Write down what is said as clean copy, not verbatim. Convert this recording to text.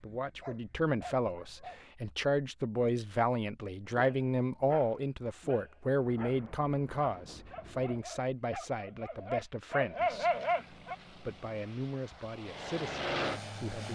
The watch were determined fellows, and charged the boys valiantly, driving them all into the fort, where we made common cause, fighting side by side like the best of friends. But by a numerous body of citizens who had